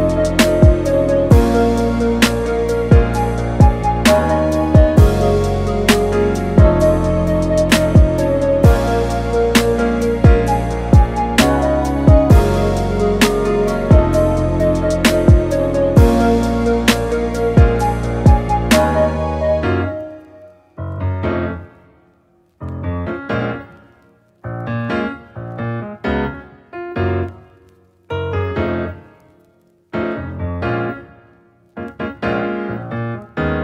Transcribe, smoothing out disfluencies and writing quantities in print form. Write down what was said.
(no speech)